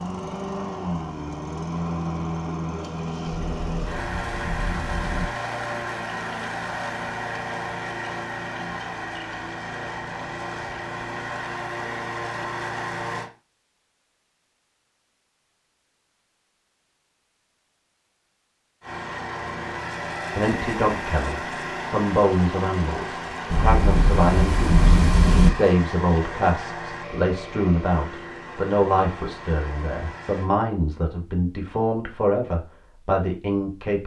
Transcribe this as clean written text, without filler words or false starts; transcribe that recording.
An empty dog kennel, some bones of animals, fragments of iron hoops, staves of old casks lay strewn about, but no life was stirring there. Some minds that have been deformed forever by the incapable